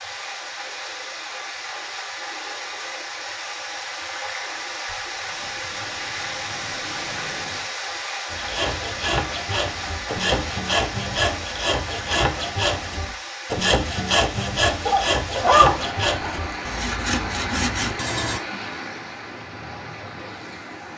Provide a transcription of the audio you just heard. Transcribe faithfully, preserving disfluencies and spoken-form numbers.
(no speech)